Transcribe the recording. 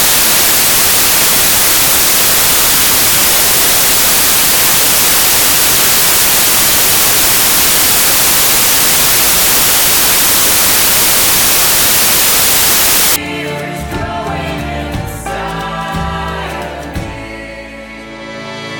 (no speech)